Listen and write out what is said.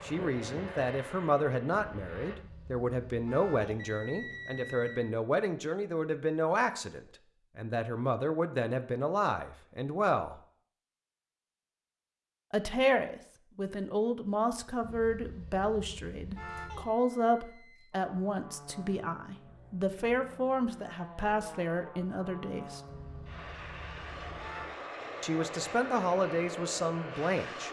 She reasoned that if her mother had not married, there would have been no wedding journey, and if there had been no wedding journey, there would have been no accident, and that her mother would then have been alive and well. A terrace with an old moss-covered balustrade calls up at once to the eye the fair forms that have passed there in other days. She was to spend the holidays with some Blanche,